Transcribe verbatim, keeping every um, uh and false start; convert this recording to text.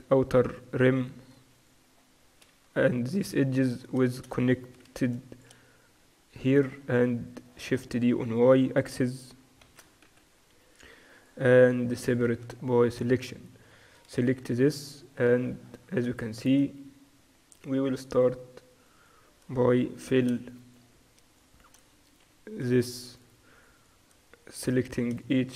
outer rim and these edges with connected here and shift D on Y axis and separate by selection. Select this, and as you can see we will start by fill this, selecting each